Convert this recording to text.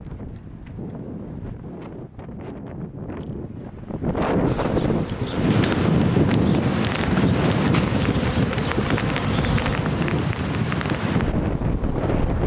(no speech)